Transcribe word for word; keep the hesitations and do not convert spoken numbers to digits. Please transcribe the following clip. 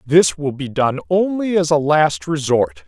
This will be done only as a last resort.